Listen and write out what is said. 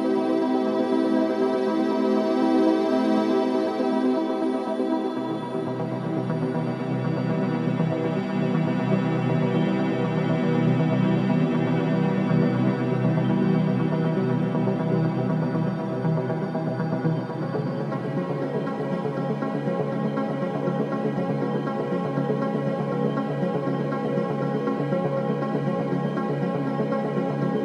(no speech)